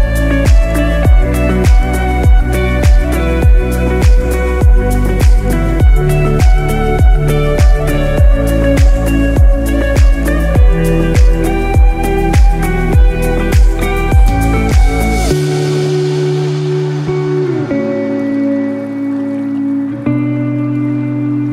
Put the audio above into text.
(no speech)